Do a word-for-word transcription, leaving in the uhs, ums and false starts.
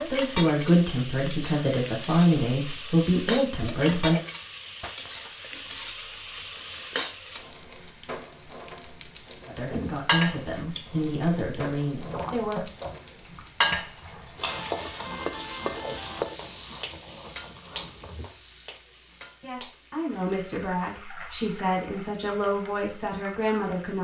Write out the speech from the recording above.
Those who are good-tempered because it is a fine day will be ill-tempered when it weather has got into them, in the other the rain. There were Yes, I know, Mister Bragg, she said in such a low voice that her grandmother could not